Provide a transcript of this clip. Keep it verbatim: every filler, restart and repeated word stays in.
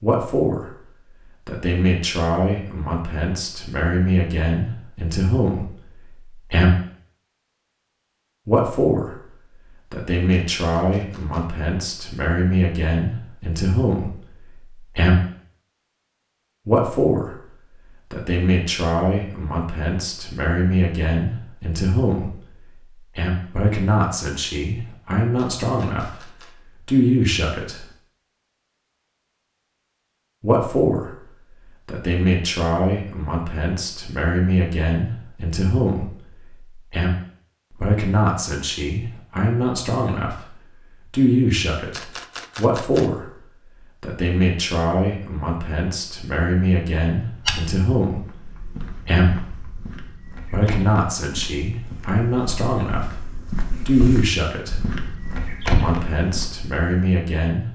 What for? That they may try a month hence to marry me again, and to whom? Am. What for? That they may try a month hence to marry me again, and to whom? Am. What for? That they may try a month hence to marry me again, and to whom? Am. But I cannot, said she. I am not strong enough. Do you shove it. What for? That they may try a month hence to marry me again, and to whom? Am. But I cannot, said she. I am not strong enough. Do you shove it. What for? That they may try a month hence to marry me again, and to whom? Am. But I cannot, said she. I am not strong enough. Do you shove it. A month hence to marry me again,